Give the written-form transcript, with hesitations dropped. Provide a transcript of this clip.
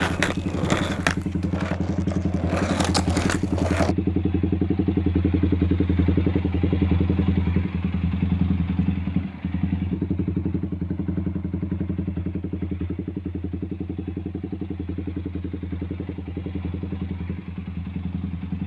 (no speech)